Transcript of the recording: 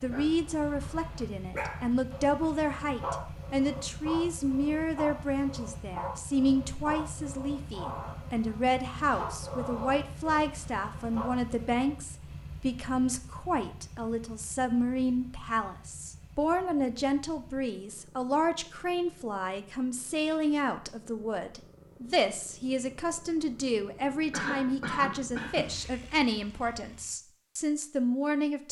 The reeds are reflected in it and look double their height, and the trees mirror their branches there, seeming twice as leafy, and a red house with a white flagstaff on one of the banks becomes quite a little submarine palace. Borne on a gentle breeze, a large crane fly comes sailing out of the wood. This he is accustomed to do every time he catches a fish of any importance. Since the morning of